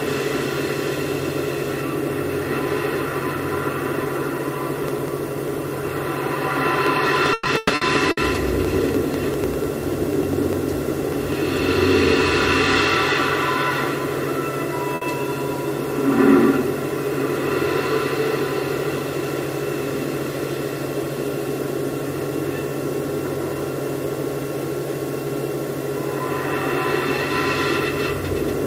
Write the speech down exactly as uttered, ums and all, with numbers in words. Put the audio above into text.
(no speech)